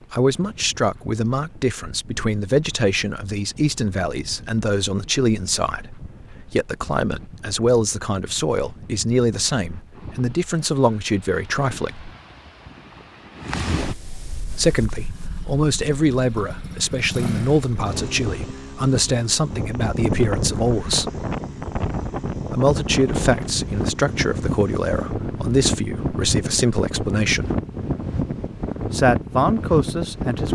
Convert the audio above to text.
I was much struck with the marked difference between the vegetation of these eastern valleys and those on the Chilean side. Yet the climate, as well as the kind of soil, is nearly the same, and the difference of longitude very trifling. Secondly, almost every labourer, especially in the northern parts of Chile, understands something about the appearance of ores. A multitude of facts in the structure of the Cordillera on this view receive a simple explanation. Sat Von Costas and his